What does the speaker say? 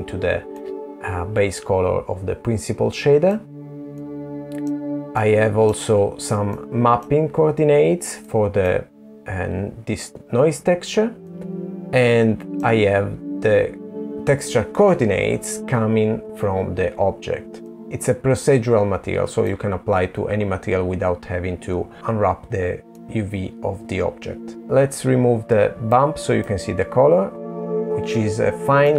to the base color of the principal shader. I have also some mapping coordinates for this noise texture, and I have the texture coordinates coming from the object. It's a procedural material, so you can apply to any material without having to unwrap the UV of the object. Let's remove the bump so you can see the color, which is a fine